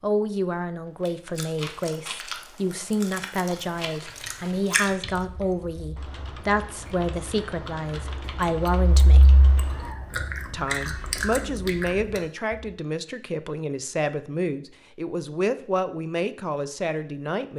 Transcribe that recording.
Oh, you are an ungrateful maid, Grace. You've seen that fella Giles, and he has got over ye. That's where the secret lies, I warrant me. Time. Much as we may have been attracted to Mr. Kipling in his Sabbath moods, it was with what we may call his Saturday night